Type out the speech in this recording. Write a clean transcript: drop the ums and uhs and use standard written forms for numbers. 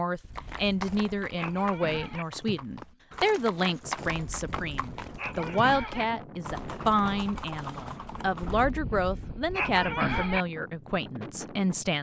north, and neither in Norway nor Sweden. There the lynx reigns supreme. The wildcat is a fine animal, of larger growth than the cat of our familiar acquaintance, and stands